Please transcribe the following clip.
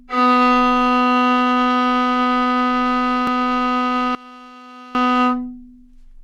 (no speech)